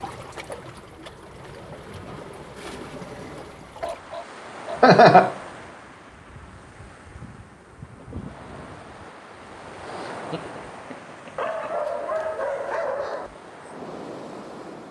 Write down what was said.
(no speech)